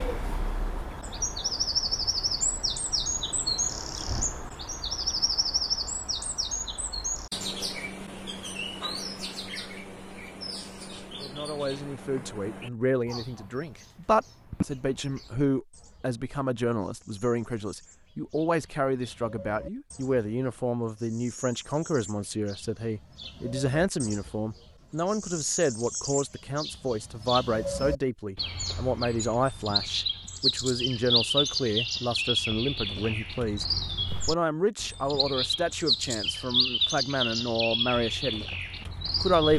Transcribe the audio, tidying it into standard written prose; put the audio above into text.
Not always any food to eat and rarely anything to drink. But, said Beecham, who has become a journalist, was very incredulous, you always carry this drug about you? You wear the uniform of the new French conquerors, monsieur, said he. It is a handsome uniform. No one could have said what caused the Count's voice to vibrate so deeply and what made his eye flash, which was in general so clear, lustrous and limpid when he pleased. When I am rich, I will order a statue of Chance from Clackmannan or Mariochetti. Could I leave